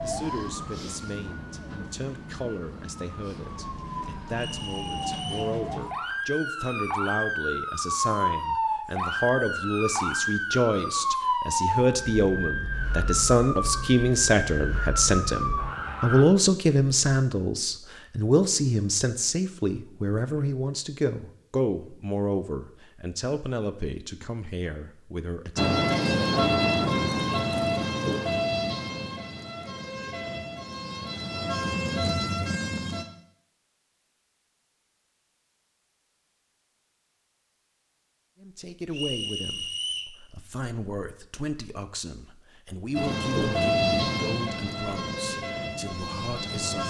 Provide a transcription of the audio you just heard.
Suitors were dismayed and turned color as they heard it. At that moment, moreover, Jove thundered loudly as a sign, and the heart of Ulysses rejoiced as he heard the omen that the son of scheming Saturn had sent him. I will also give him sandals, and will see him sent safely wherever he wants to go. Go, moreover, and tell Penelope to come here with her attendant. Take it away with him. A fine worth 20 oxen, and we will kill him with gold and bronze, till the heart is softened.